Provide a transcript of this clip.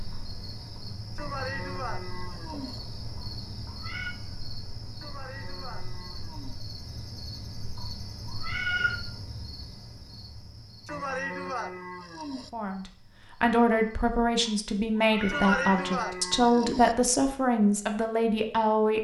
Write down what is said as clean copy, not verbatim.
Formed and ordered preparations to be made with that object, told that the sufferings of the Lady Aoi